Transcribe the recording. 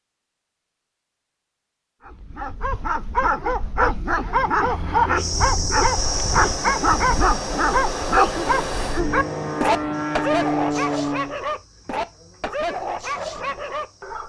(no speech)